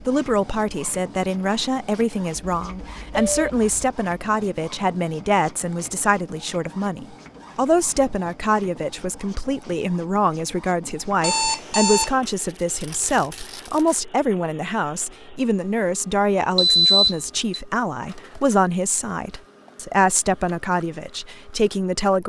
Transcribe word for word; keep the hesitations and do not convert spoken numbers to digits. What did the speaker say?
The Liberal Party said that in Russia everything is wrong, and certainly Stepan Arkadyevich had many debts and was decidedly short of money. Although Stepan Arkadyevich was completely in the wrong as regards his wife, and was conscious of this himself, almost everyone in the house, even the nurse, Darya Alexandrovna's chief ally, was on his side, asked Stepan Arkadyevich, taking the telegram